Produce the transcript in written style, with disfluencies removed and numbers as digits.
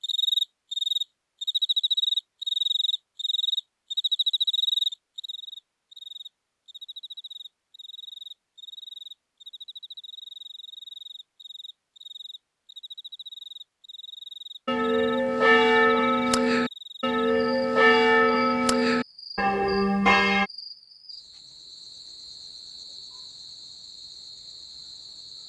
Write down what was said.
(no speech)